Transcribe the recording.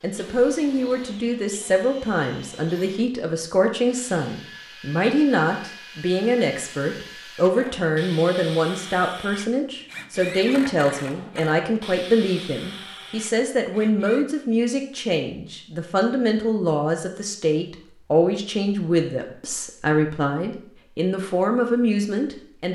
And supposing he were to do this several times under the heat of a scorching sun, might he not, being an expert, overturn more than one stout personage? So Damon tells me, and I can quite believe him. He says that when modes of music change, the fundamental laws of the state always change with them. I replied, in the form of amusement